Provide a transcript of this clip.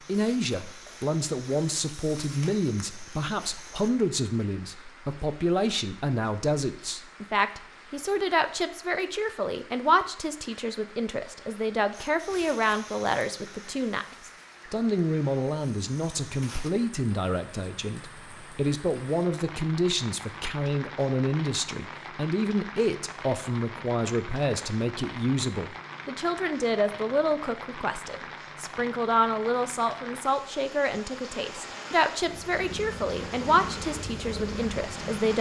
In Asia, lands that once supported millions, perhaps hundreds of millions, of population are now deserts. In fact, he sorted out chips very cheerfully and watched his teachers with interest as they dug carefully around the letters with the 2 knives. Standing room on land is not a complete indirect agent. It is but one of the conditions for carrying on an industry, and even it often requires repairs to make it usable. The children did as the little cook requested, sprinkled on a little salt from the salt shaker and took a taste, put out chips very cheerfully, and watched his teachers with interest as they